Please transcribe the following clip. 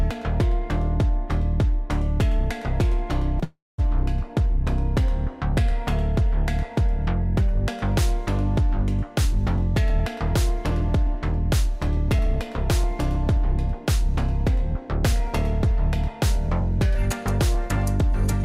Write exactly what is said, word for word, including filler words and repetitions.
(no speech)